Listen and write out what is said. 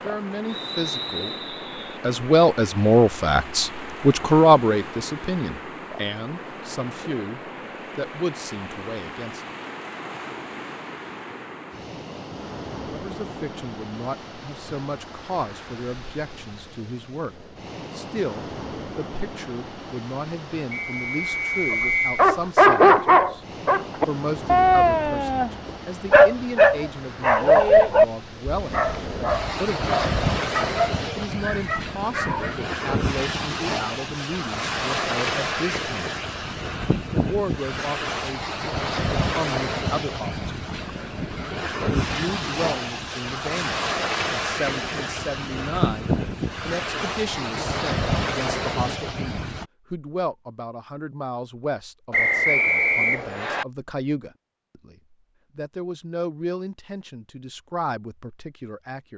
There are many physical as well as moral facts which corroborate this opinion, and some few that would seem to weigh against it. Lovers of fiction would not have so much cause for their objections to his work. Still, the picture would not have been in the least true without some similitudes for most of the other personages. As the Indian agent of New York had logged well ahead of what could have been, it is not impossible that calculation grew out of the meetings that were held at his command. The wardrobe office agent had come with the other officers, and his rude dwelling was soon abandoned. In 1779, an expedition was sent against the hostile Indians, who dwelt about 100 miles west of Otsego on the banks of the Cayuga. That there was no real intention to describe with particular accuracy